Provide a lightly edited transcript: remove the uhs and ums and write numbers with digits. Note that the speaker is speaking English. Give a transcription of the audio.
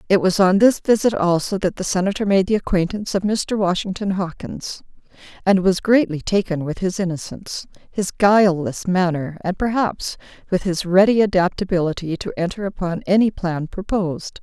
It was on this visit also that the senator made the acquaintance of Mr. Washington Hawkins, and was greatly taken with his innocence, his guileless manner, and perhaps with his ready adaptability to enter upon any plan proposed.